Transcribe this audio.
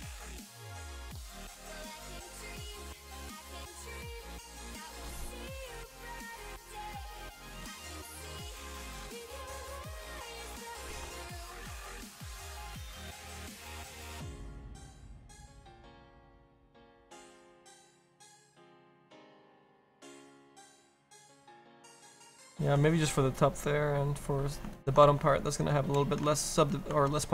Yeah, maybe just for the top there, and for the bottom part, that's gonna have a little bit less less